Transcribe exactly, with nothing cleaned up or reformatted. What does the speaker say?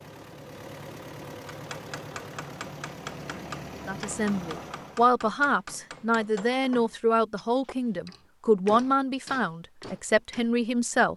that assembly, while perhaps neither there nor throughout the whole kingdom could one man be found, except Henry himself,